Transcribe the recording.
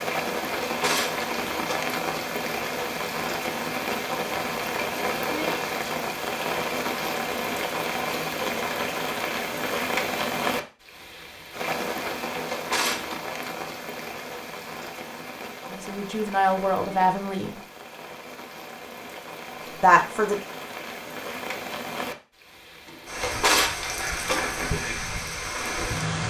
The juvenile world of Avonlea. Back for the...